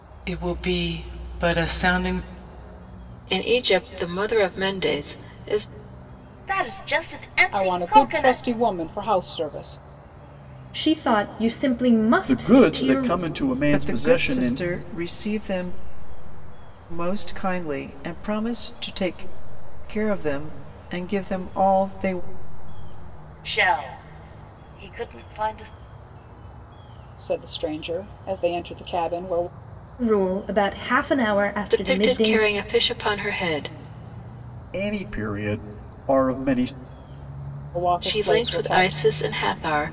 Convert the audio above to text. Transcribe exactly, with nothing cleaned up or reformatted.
it will be but a sounding. In Egypt, the mother of Mendes is... That is just an empty I want a coconut. Good trusty woman for house service. She thought you simply must The goods that your... come into a man's but the possession good sister in... received them most kindly and promised to take care of them and give them all they... Shall. He couldn't find us, said the stranger, as they entered the cabin where... Rule about half an hour after Depicted the midday... carrying a fish upon her head. Any period are of many... She links with Isis and Hathor,